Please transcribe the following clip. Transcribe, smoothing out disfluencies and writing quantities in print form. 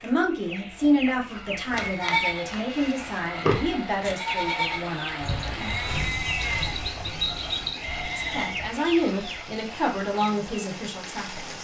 The monkey had seen enough of the tiger that day to make him decide that he had better sleep with one eye open. Kept, as I knew, in a cupboard along with his official tractors.